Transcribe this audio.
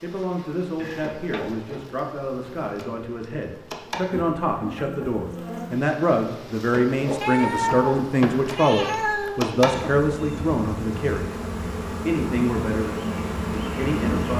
It belongs to this old chap here who has just dropped out of the skies onto his head. Chuck it on top and shut the door. And that rug, the very mainspring of the startling things which followed, was thus carelessly thrown over the carriage. Anything were better than any enterprise.